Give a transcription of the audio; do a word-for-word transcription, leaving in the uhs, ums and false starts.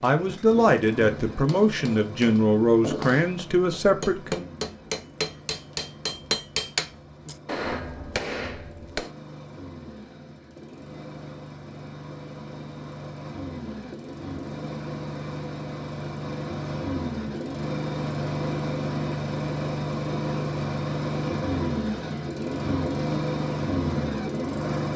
I was delighted at the promotion of General Rosecrans to a separate con-